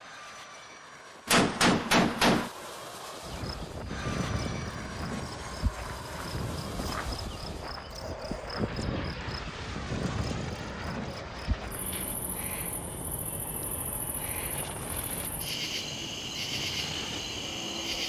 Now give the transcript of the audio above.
(no speech)